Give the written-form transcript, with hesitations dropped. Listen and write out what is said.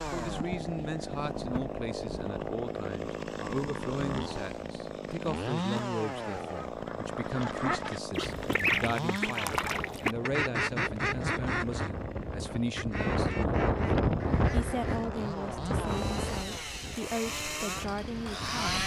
For this reason, men's hearts in all places and at all times are overflowing with sadness. Take off those long robes, therefore, which become priestesses of guardian fire, and array thyself in transparent muslin, as Phoenician girls do. He said all there was to say inside. The oath that Jordan would come.